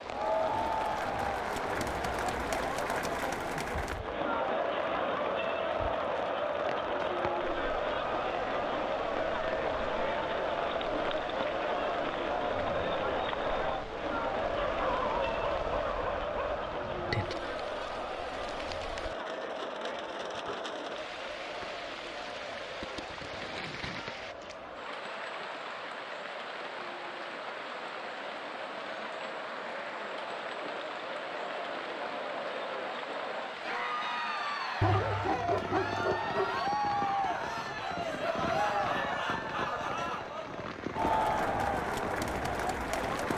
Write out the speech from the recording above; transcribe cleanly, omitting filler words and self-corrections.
(no speech)